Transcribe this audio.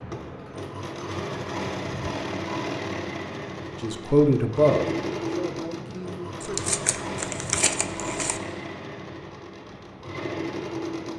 which is quoted above.